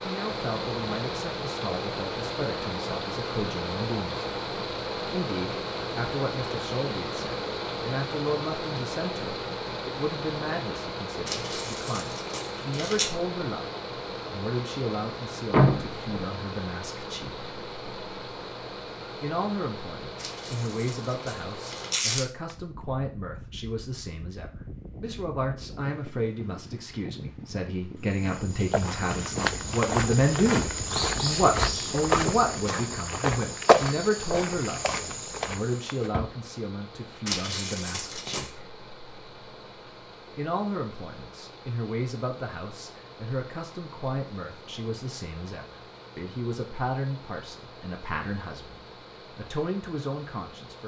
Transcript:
Leo felt that he might accept the star without discredit to himself as a co-genuine duelist. Indeed, after what Mr. Sowerby had said, and after Lord Lufton's assent to it, it would have been madness, he considered, to decline. He never told her love, nor did she allow concealment to feed on her damask cheek. In all her employments, in her ways about the house, and her accustomed quiet mirth, she was the same as ever. "Miss Robarts, I am afraid you must excuse me," said he, getting up and taking his hat and stick. "What would the men do? What, oh what would become of the women? She never told her love, nor did she allow concealment to feed on her damask cheek." In all her employments, in her ways about the house, and her accustomed quiet mirth, she was the same as ever. He was a pattern parson and a pattern husband, atoning to his own conscience for